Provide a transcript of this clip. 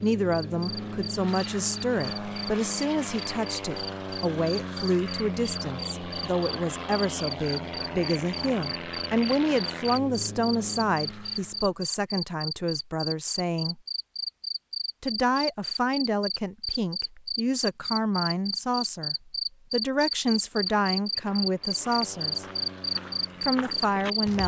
Neither of them could so much as stir it, but as soon as he touched it, away it flew to a distance, though it was ever so big as a hill. And when he had flung the stone aside, he spoke a second time to his brothers, saying: "To dye a fine delicate pink, use a carmine saucer. The directions for dyeing come with the saucers. From the fire when melted,